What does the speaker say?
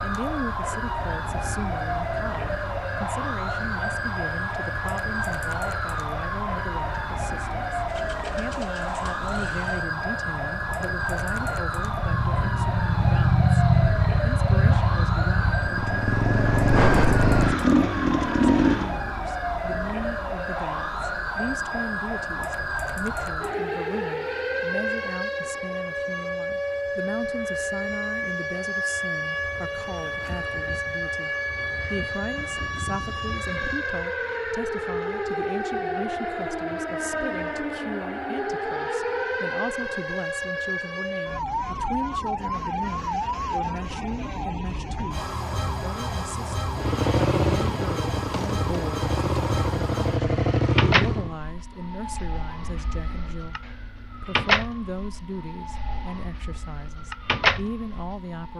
In dealing with the city courts of Sumer and Mackay, consideration must be given to the problems involved by the rival mythological systems. Pantheons not only varied in detail, but were presided over by different supreme gods. Inspiration was derived from the moon of the gods. These twin deities, Mithra and Varuna, measured out the span of human life. The mountains of Sinai and the desert of Sin are called after this deity. Theocritus, Sophocles, and Plutarch testify to the ancient Grecian customs of spitting to cure and to curse, and also to bless when children were named. The twin children of the moon were Mashu and Mashtu, brother and sister, immortalized in nursery rhymes as Jack and Jill. Perform those duties and exercises, even all the operations